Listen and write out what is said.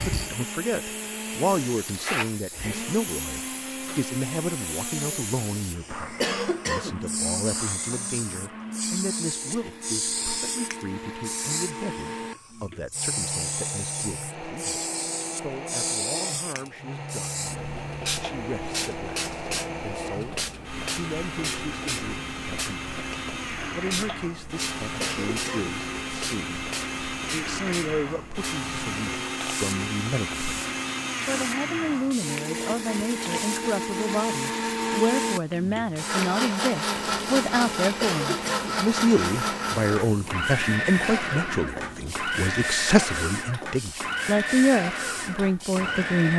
But don't forget, while you are considering that Beast Milroy is in the habit of walking out alone in your park, innocent of all apprehension of danger, and that Miss Wilk is perfectly free to take any advantage of that circumstance that Miss Wilk pleases. So, after all harm she has done, she rests at last, and so, she then thinks she is injured at the But in her case, this type of change is, it seems, a sign of approaching dissolution from the medical side. For the heavenly luminaries of a nature incorruptible body, wherefore their matter cannot exist without their form. Miss Neely, by her own confession, and quite naturally, I think, was excessively indignant. Let the earth bring forth the green